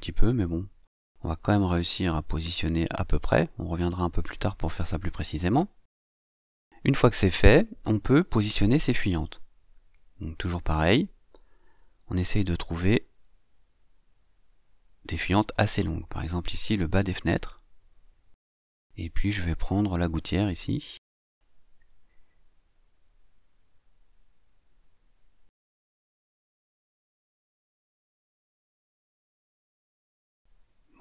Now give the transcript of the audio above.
petit peu, mais bon, on va quand même réussir à positionner à peu près. On reviendra un peu plus tard pour faire ça plus précisément. Une fois que c'est fait, on peut positionner ses fuyantes. Donc toujours pareil, on essaye de trouver des fuyantes assez longues. Par exemple ici le bas des fenêtres. Et puis je vais prendre la gouttière ici.